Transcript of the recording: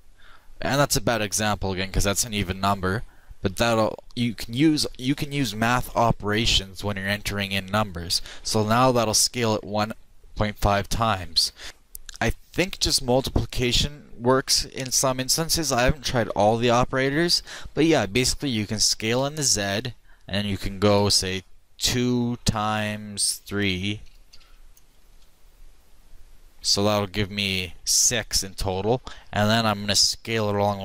And that's a bad example again because that's an even number. But you can use math operations when you're entering in numbers. So now that'll scale it 1.5 times. I think just multiplication works in some instances. I haven't tried all the operators, but yeah, basically you can scale in the Z, and you can go say 2 times 3. So that'll give me 6 in total, and then I'm going to scale it along